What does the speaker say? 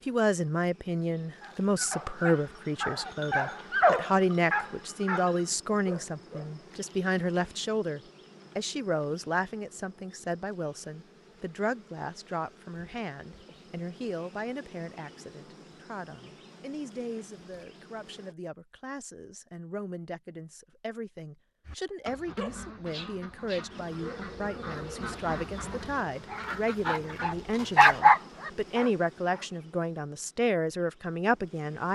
He was, in my opinion, the most superb of creatures, Clodagh. That haughty neck, which seemed always scorning something, just behind her left shoulder. As she rose, laughing at something said by Wilson, the drug glass dropped from her hand, and her heel, by an apparent accident, trod on it. In these days of the corruption of the upper classes and Roman decadence of everything, shouldn't every innocent whim be encouraged by you upright ones who strive against the tide, the regulator in the engine room? But any recollection of going down the stairs or of coming up again,